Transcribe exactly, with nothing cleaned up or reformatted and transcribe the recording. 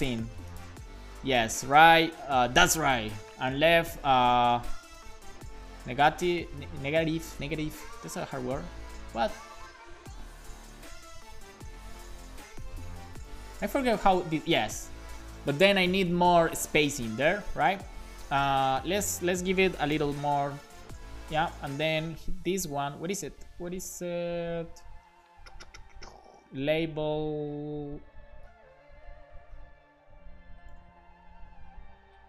thing. Yes, right. Uh, that's right. And left. Uh, negative. Ne negative. Negative. That's a hard word. What? I forget how. This, yes, but then I need more space in there, right? Uh, let's let's give it a little more. Yeah, and then this one. What is it? What is it? Label.